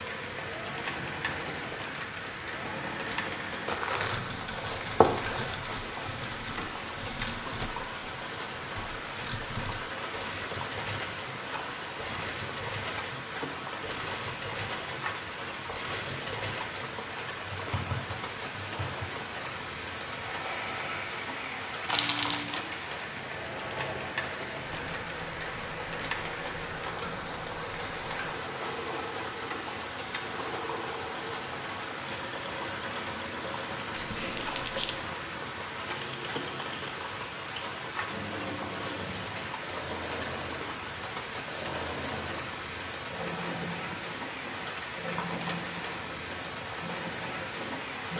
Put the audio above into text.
(no speech)